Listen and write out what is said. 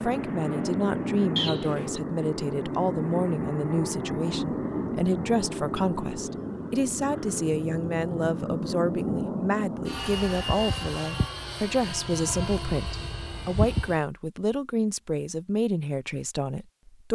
Frank Manny did not dream how Doris had meditated all the morning on the new situation and had dressed for conquest. It is sad to see a young man love absorbingly, madly, giving up all for love. Her dress was a simple print, a white ground with little green sprays of maidenhair traced on it.